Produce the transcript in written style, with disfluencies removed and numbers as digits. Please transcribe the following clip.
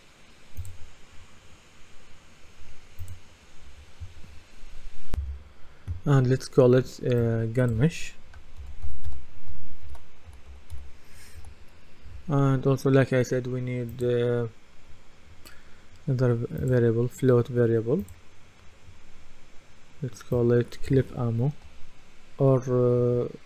and let's call it gun mesh. And also, like I said, we need another variable, float variable. Let's call it clip ammo, or